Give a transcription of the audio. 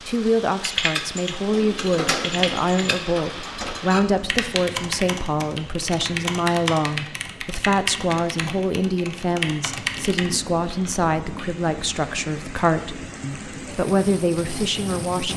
2-wheeled ox carts made wholly of wood, without iron or bolt, wound up to the fort from St. Paul in processions a mile long, with fat squaws and whole Indian families sitting squat inside the crib-like structure of the cart. But whether they were fishing or washing,